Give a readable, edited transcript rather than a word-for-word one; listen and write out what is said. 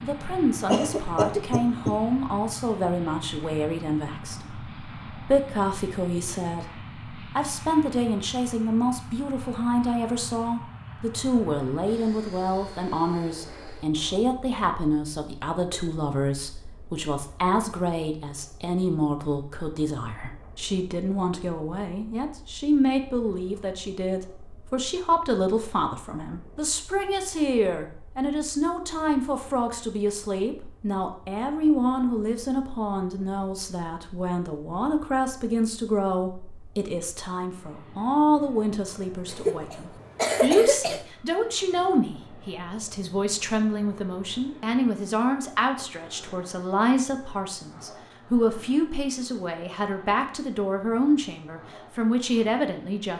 The prince, on his part, came home also very much wearied and vexed. "Big Kafiko," he said, "I've spent the day in chasing the most beautiful hind I ever saw. The two were laden with wealth and honors, and shared the happiness of the other two lovers, which was as great as any mortal could desire." She didn't want to go away, yet she made believe that she did, for she hopped a little farther from him. "The spring is here, and it is no time for frogs to be asleep. Now everyone who lives in a pond knows that when the watercress begins to grow, it is time for all the winter sleepers to awaken." "Lucy, don't you know me?" he asked, his voice trembling with emotion, standing with his arms outstretched towards Eliza Parsons, who a few paces away had her back to the door of her own chamber, from which he had evidently just